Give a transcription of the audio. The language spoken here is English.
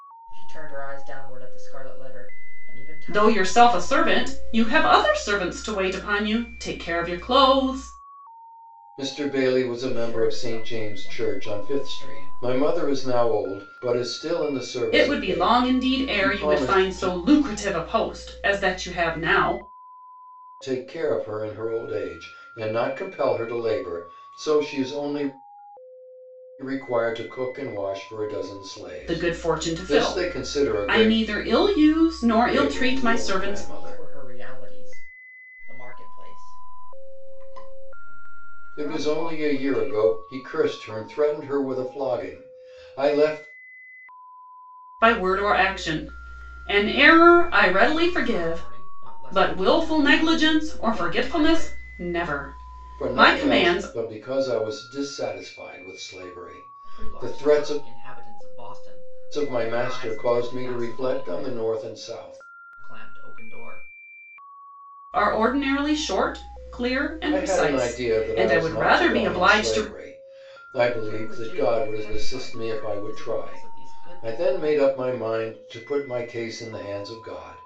She turned her eyes downward at the scarlet letter, and even though yourself a servant, you have other servants to wait upon you. Take care of your clothes. Mr. Bailey was a member of St. James Church on 5th Street. My mother is now old, but is still in the service. It would be long indeed ere you would find so lucrative a post as that you have now. Take care of her in her old age, and not compel her to labor, so she is only required to cook and wash for a dozen slaves. The good fortune to fill. This they consider a great... I neither ill-use nor ill-treat my servants. It was only a year ago he cursed her and threatened her with a flogging. I left by word or action. An error I readily forgive, but willful negligence or forgetfulness, never. My commands... But because I was dissatisfied with slavery, the threats of my master caused me to reflect on the North and South. Are ordinarily short, clear, and precise, I had an idea that I would rather be obliged to... I believed that God would assist me if I would try. I then made up my mind to put my case in the hands of God.